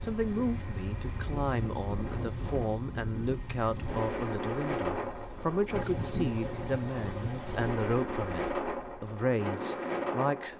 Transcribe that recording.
Something moved me to climb on the form and look out of a little window, from which I could see the manse and the road from it, of rays like